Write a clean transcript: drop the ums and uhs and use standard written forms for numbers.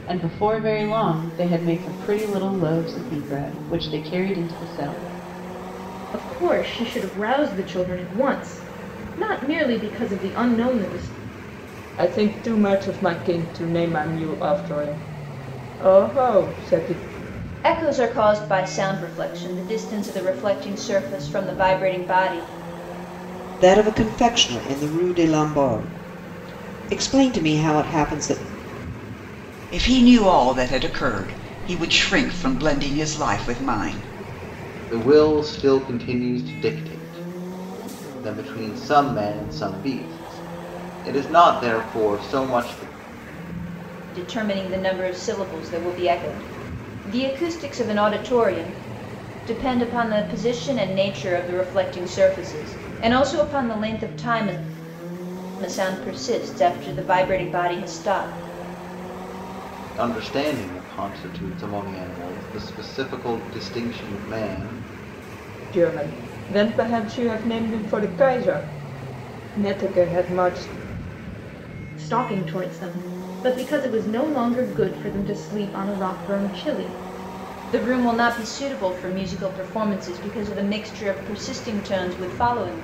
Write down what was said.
And before very long they had made some pretty little loaves of wheat bread, which they carried into the cell. Of course she should have roused the children at once, not merely because of the unknown news. I think too much of my king to name my mule after him. Oh ho, said he. Echoes are caused by sound reflection, the distance of the reflecting surface from the vibrating body. That of a confectioner in the Rue des Lombards. Explain to me how it happens that... If he knew all that had occurred, he would shrink from blending his life with mine. The will still continues to dictate. Then between some men and some beasts, it is not therefore so much determining the number of syllables that will be echoed. The acoustics of an auditorium depend upon the position and nature of the reflecting surfaces, and also upon the length of time the sound persists after the vibrating body has stopped. Understanding what constitutes among animals the specifical distinction of man. German. Then perhaps you have named him for the Kaiser. Netteke had marched stalking towards them, but because it was no longer good for them to sleep on a rock grown chilly. The room will not be suitable for musical performances because of the mixture of persisting tones with following